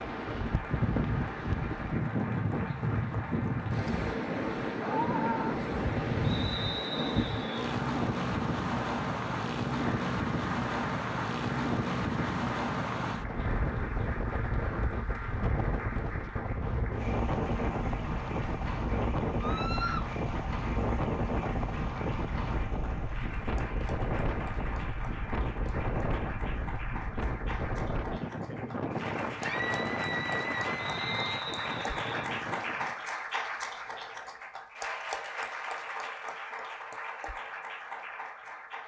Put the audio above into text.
(no speech)